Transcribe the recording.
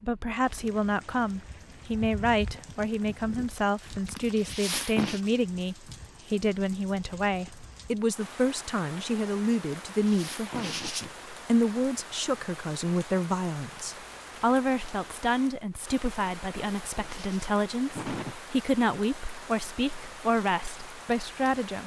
But perhaps he will not come. He may write, or he may come himself and studiously abstain from meeting me. He did when he went away." It was the first time she had alluded to the need for help, and the words shook her cousin with their violence. Oliver felt stunned and stupefied by the unexpected intelligence. He could not weep, or speak, or rest. By stratagem,